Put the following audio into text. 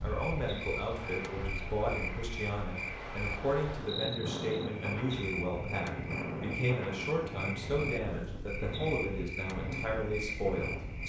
Our own medical outfit was bought in Christiania, and according to the vendor's statement, unusually well packed, became in a short time so damaged that the whole of it is now entirely spoiled.